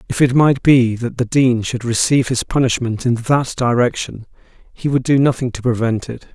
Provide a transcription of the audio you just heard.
If it might be that the Dean should receive his punishment in that direction, he would do nothing to prevent it.